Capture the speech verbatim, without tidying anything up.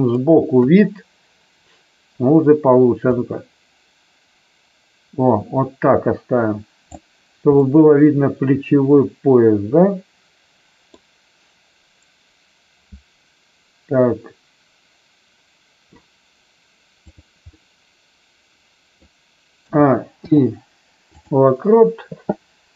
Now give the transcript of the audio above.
Сбоку вид. Уже получше. Ну-ка. О, вот так оставим. Чтобы было видно плечевой пояс, да? Так. А, и лакрот